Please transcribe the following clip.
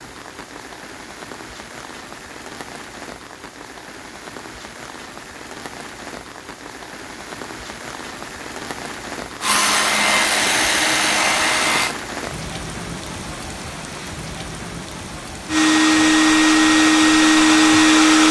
(no speech)